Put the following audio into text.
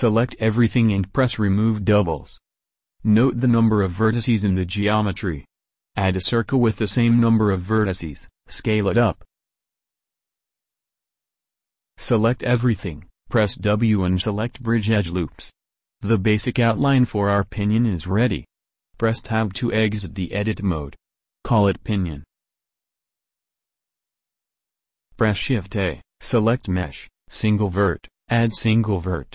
Select everything and press Remove Doubles. Note the number of vertices in the geometry. Add a circle with the same number of vertices, scale it up. Select everything, press W and select Bridge Edge Loops. The basic outline for our pinion is ready. Press Tab to exit the edit mode. Call it Pinion. Press Shift A, select Mesh, Single Vert, add Single Vert.